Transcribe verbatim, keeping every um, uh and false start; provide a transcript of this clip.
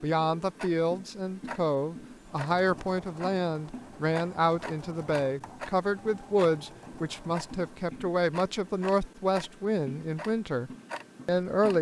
Beyond the fields and cove, a higher point of land ran out into the bay, covered with woods which must have kept away much of the northwest wind in winter. And early